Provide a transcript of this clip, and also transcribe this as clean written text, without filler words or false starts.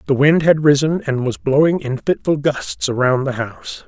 The wind had risen and was blowing in fitful gusts around the house.